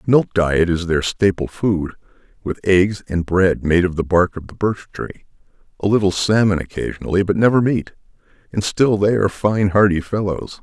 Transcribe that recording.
Milk diet is their staple food, with eggs and bread made of the bark of the birch tree. A little salmon occasionally, but never meat. And still they are fine, hardy fellows.